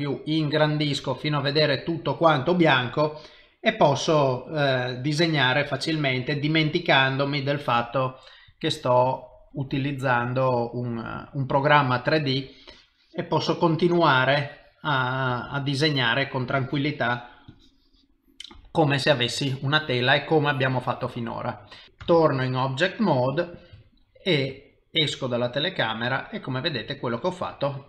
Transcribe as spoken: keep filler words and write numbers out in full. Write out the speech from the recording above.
più ingrandisco fino a vedere tutto quanto bianco e posso eh, disegnare facilmente, dimenticandomi del fatto che sto utilizzando un, un programma tre D, e posso continuare a, a disegnare con tranquillità come se avessi una tela e come abbiamo fatto finora. Torno in Object Mode e esco dalla telecamera e come vedete quello che ho fatto